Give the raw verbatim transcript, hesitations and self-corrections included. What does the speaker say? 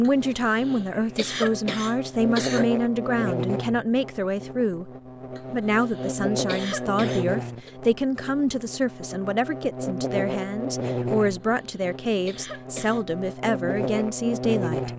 In wintertime, when the earth is frozen hard, they must remain underground and cannot make their way through. But now that the sunshine has thawed the earth, they can come to the surface, and whatever gets into their hands, or is brought to their caves, seldom, if ever, again sees daylight.